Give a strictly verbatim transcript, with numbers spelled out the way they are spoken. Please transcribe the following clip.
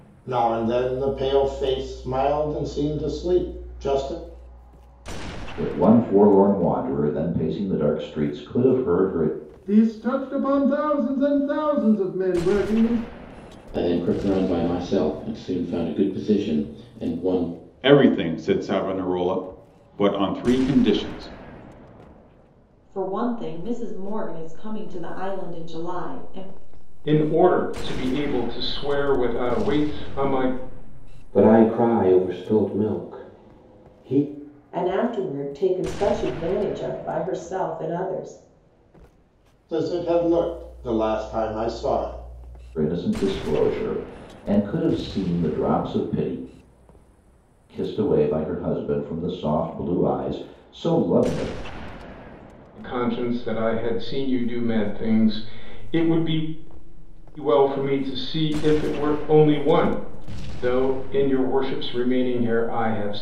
Now and then the pale face smiled and seemed to sleep. Justin? With one forlorn wanderer then pacing the dark streets could have heard her. These touched upon thousands and thousands of men working. I then crept around by myself and soon found a good position and won. Everything, said Savonarola, but on three conditions. For one thing, Missus Morton is coming to the island in July, and in order to be able to swear without a weight on my... But I cry over spilt milk. He... And afterward taken such advantage of by herself and others. Does it have looked the last time I saw it? For innocent disclosure, and could have seen the drops of pity kissed away by her husband from the soft blue eyes, so lovely. Conscience that I had seen you do mad things, it would be well for me to see if it were only one, though in your worship's remaining here I have